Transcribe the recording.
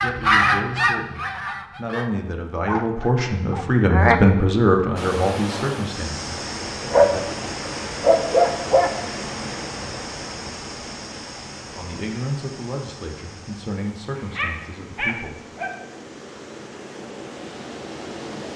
Yet it is very certain, not only that a valuable portion of freedom has been preserved under all these circumstances, on the ignorance of the legislature concerning the circumstances of the people.